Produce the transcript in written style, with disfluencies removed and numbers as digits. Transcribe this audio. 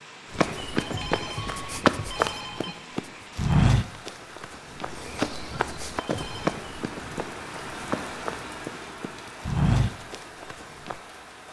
(no speech)